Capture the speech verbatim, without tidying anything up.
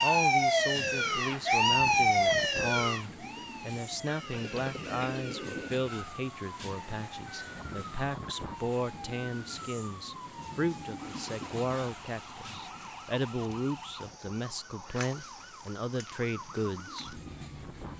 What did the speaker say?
All these soldier police were mounted in an arm, and their snapping black eyes were filled with hatred for Apaches. Their packs bore tanned skins, fruit of the saguaro cactus, edible roots of the mescal plant, and other trade goods.